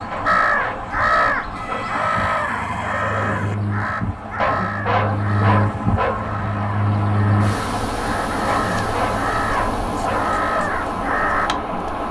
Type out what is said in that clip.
(no speech)